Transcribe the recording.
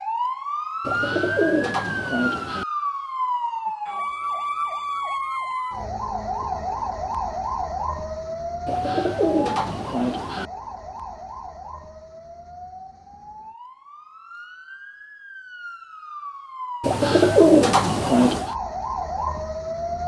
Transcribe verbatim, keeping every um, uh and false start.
Quiet.